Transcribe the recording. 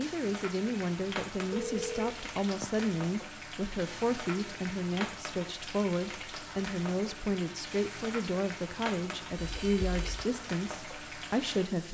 Neither is it any wonder that when Lucy stopped almost suddenly, with her forefeet and her neck stretched forward, and her nose pointed straight for the door of the cottage at a few yards' distance, I should have